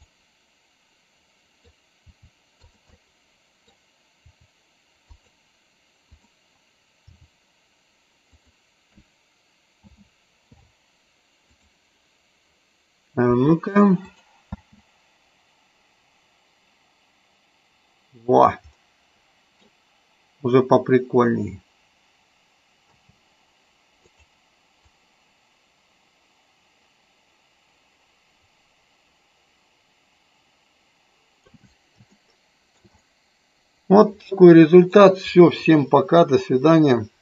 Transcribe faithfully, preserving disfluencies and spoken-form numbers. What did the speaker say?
А ну-ка. Во. Уже поприкольней. Вот такой результат. Все, всем пока, до свидания.